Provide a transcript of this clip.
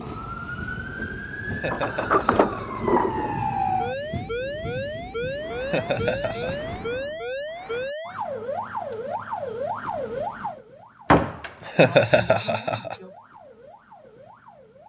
(no speech)